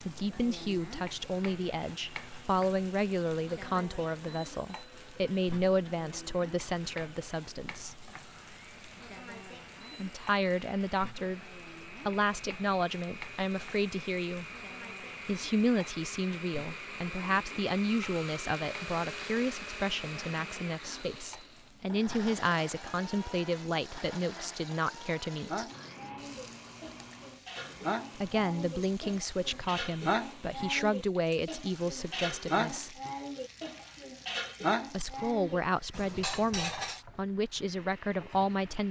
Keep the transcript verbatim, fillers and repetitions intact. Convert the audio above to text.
The deepened hue touched only the edge, following regularly the contour of the vessel. It made no advance toward the center of the substance. I'm tired, and the doctor... A last acknowledgement. I am afraid to hear you. His humility seemed real, and perhaps the unusualness of it brought a curious expression to Maximev's face, and into his eyes a contemplative light that Noakes did not care to meet. Huh? Huh? Again, the blinking switch caught him, huh? But he shrugged away its evil suggestiveness. Huh? A scroll were outspread before me, on which is a record of all my ten